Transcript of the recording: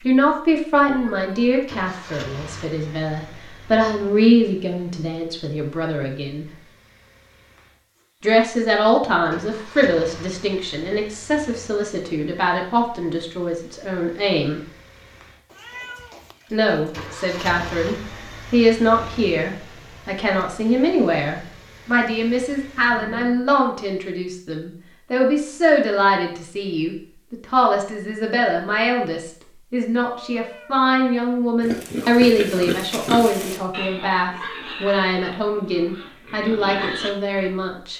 Do not be frightened, my dear Catherine, whispered Isabella, but I am really going to dance with your brother again. Dress is at all times a frivolous distinction, and excessive solicitude about it often destroys its own aim. No, said Catherine, he is not here. I cannot see him anywhere. My dear Mrs. Allen, I long to introduce them. They will be so delighted to see you. The tallest is Isabella, my eldest. Is not she a fine young woman? I really believe I shall always be talking of Bath when I am at home again. I do like it so very much.